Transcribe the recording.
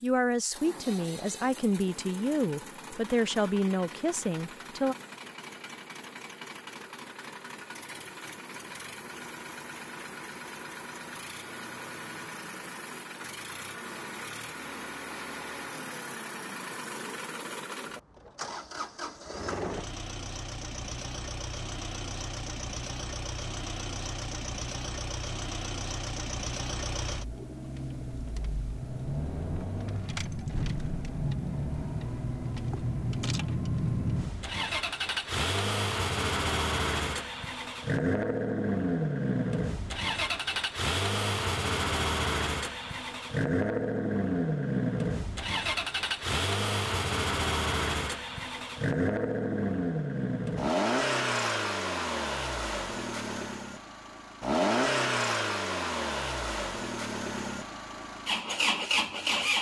You are as sweet to me as I can be to you, but there shall be no kissing till